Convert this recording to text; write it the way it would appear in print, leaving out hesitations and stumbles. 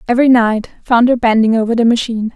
Every night found her bending over the machine,